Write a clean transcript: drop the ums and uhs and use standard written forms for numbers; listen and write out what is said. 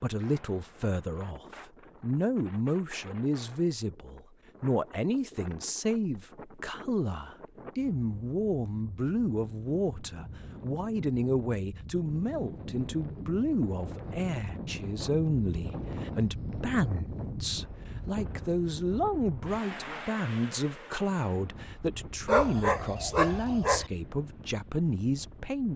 but a little further off no motion is visible, nor anything save colour, dim warm blue of water, widening away to melt into blue of edges only, and bands, like those long bright bands of cloud that train across the landscape of Japanese painting.